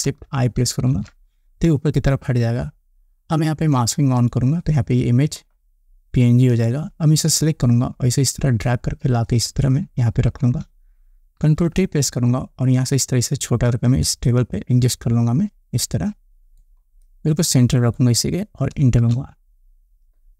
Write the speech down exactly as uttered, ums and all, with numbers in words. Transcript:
Shift आई press करूँगा तो ये ऊपर की तरफ हट जाएगा। अब मैं यहाँ पे मास्किंग ऑन करूँगा तो यहाँ पे ये इमेज पीएनजी हो जाएगा। अब इसे सेलेक्ट करूँगा और इसे इस तरह ड्रैग करके ला के इस तरह मैं यहाँ पे रख लूँगा। कंट्रोल टी प्रेस करूँगा और यहाँ से इस तरह से छोटा करके मैं इस टेबल पे एडजस्ट कर लूँगा। मैं इस तरह बिल्कुल सेंटर रखूँगा इसी के और इंटर लूँगा।